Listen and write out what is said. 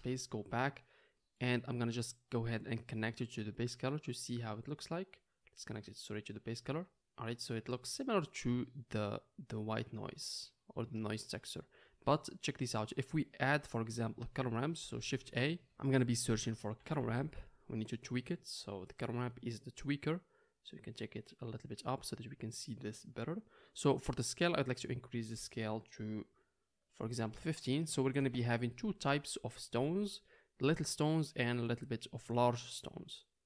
paste, go back, and I'm gonna just go ahead and connect it to the base color to see how it looks like. Let's connect it to the base color. All right, so it looks similar to the white noise or the noise texture. But check this out. If we add, for example, a color ramp, so Shift A, I'm gonna be searching for color ramp. We need to tweak it. So the color ramp is the tweaker. So you can check it a little bit up so that we can see this better. So for the scale, I'd like to increase the scale to, for example, 15. So we're gonna be having two types of stones, little stones and a little bit of large stones.